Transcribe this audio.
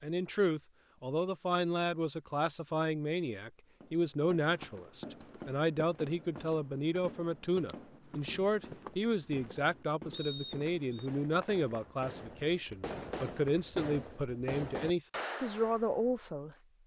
And in truth, although the fine lad was a classifying maniac, he was no naturalist, and I doubt that he could tell a bonito from a tuna. In short, he was the exact opposite of the Canadian, who knew nothing about classification, but could instantly put a name to anything. It was rather awful.